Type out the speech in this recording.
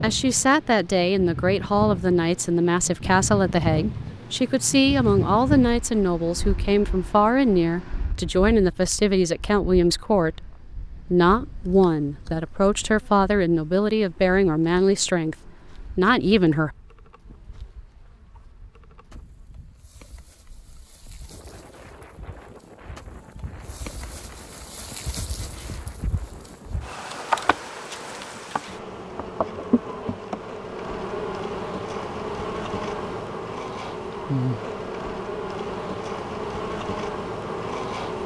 As she sat that day in the great hall of the knights in the massive castle at The Hague, she could see among all the knights and nobles who came from far and near to join in the festivities at Count William's court, not one that approached her father in nobility of bearing or manly strength, not even her.